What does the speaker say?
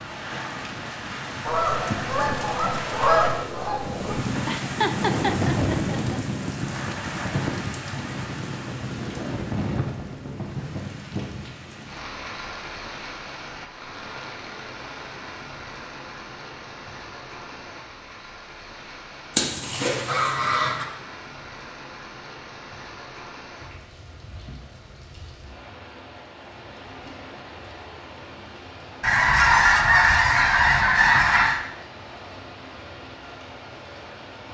(no speech)